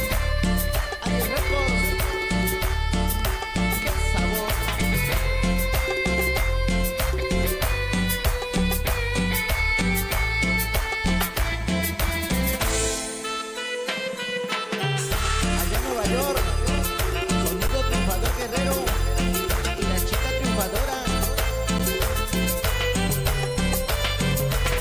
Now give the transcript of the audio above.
(no speech)